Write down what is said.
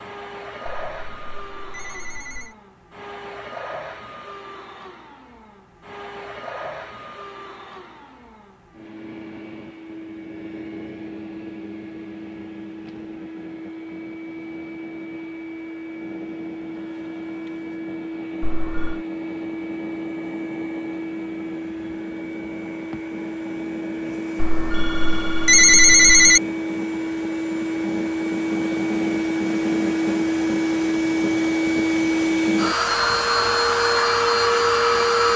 (no speech)